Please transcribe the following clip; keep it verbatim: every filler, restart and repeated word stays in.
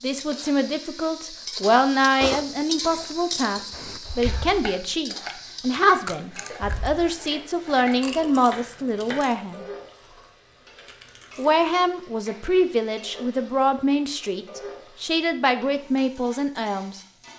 This would seem a difficult, well-nigh an impossible task, but it can be achieved, and has been, at other seats of learning than modest little Wareham. Wareham was a pretty village with a broad main street, shaded by great maples and elms.